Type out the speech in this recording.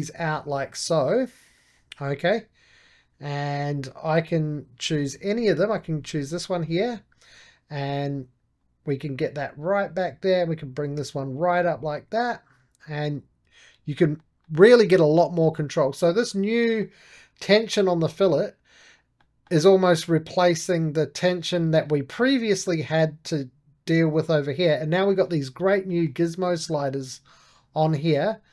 out like so. Okay. And I can choose any of them. I can choose this one here, and we can get that right back there. We can bring this one right up like that, and you can really get a lot more control. So this new tension on the fillet is almost replacing the tension that we previously had to deal with over here. And now we've got these great new gizmo sliders on here